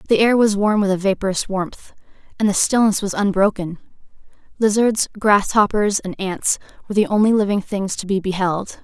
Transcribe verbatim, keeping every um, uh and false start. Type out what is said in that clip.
The air was warm with a vaporous warmth, and the stillness was unbroken. Lizards, grasshoppers, and ants were the only living things to be beheld.